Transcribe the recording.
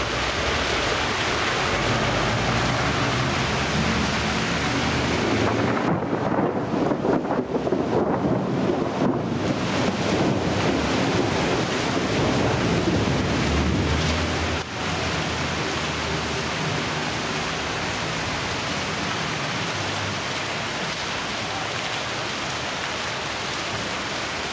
(no speech)